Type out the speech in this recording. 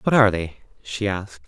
"What are they?" she asked.